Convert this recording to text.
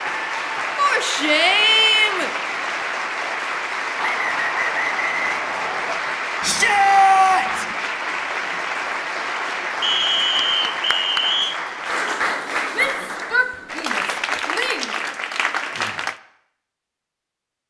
For shame! Shit! Mr. Penis, leave!